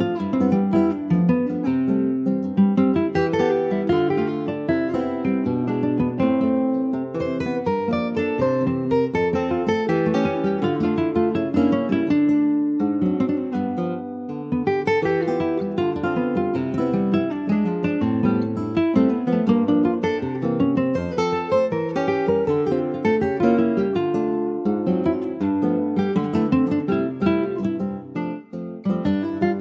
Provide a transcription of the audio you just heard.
(no speech)